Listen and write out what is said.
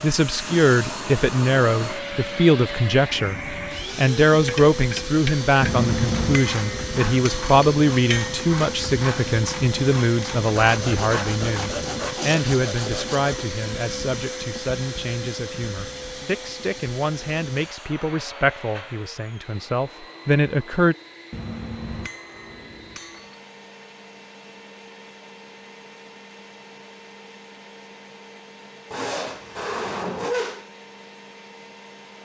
This obscured, if it narrowed, the field of conjecture, and Darrow's gropings threw him back on the conclusion that he was probably reading too much significance into the moods of a lad he hardly knew, and who had been described to him as subject to sudden changes of humour. "Thick stick in one's hand makes people respectful," he was saying to himself. Then it occurred